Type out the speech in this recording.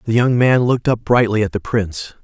The young man looked up brightly at the prince.